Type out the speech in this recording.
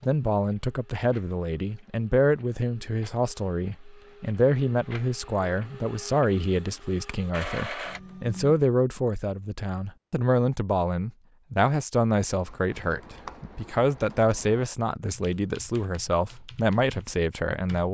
Then Balin took up the head of the lady, and bare it with him to his hostelry, and there he met with his squire, that was sorry he had displeased King Arthur. And so they rode forth out of the town. Said Merlin to Balin, Thou hast done thyself great hurt, because that thou savest not this lady that slew herself, that might have saved her, and thou wouldst.